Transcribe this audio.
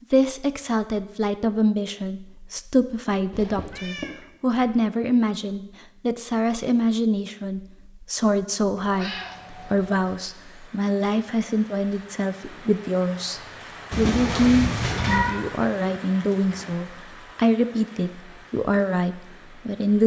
This exalted flight of ambition stupefied the doctor, who had never imagined that Sarah's imagination soared so high. Or vows, my life has entwined itself with yours. Believe me, and you are right in doing so. I repeat it, you are right. But in